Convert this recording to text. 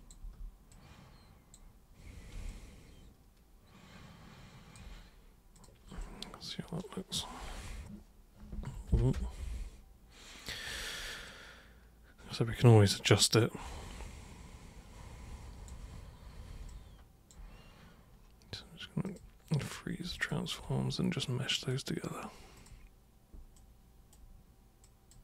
Let's see how that looks. So we can always adjust it. So I'm just going to freeze the transforms and just mesh those together.